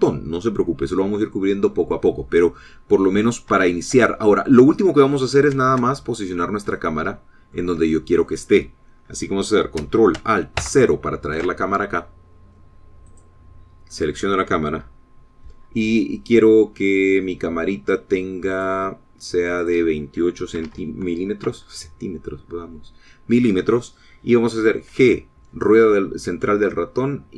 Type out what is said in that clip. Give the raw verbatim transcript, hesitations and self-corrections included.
montón. No se preocupe, eso lo vamos a ir cubriendo poco a poco, pero por lo menos para iniciar. Ahora, lo último que vamos a hacer es nada más posicionar nuestra cámara en donde yo quiero que esté. Así que vamos a hacer control alt cero para traer la cámara acá. Selecciono la cámara. Y quiero que mi camarita tenga, sea de veintiocho milímetros, centímetros, vamos, milímetros. Y vamos a hacer G, rueda del, central del ratón.